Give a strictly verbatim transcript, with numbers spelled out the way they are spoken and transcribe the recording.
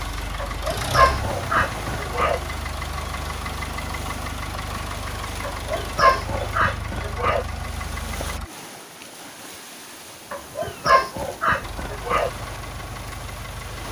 (no speech)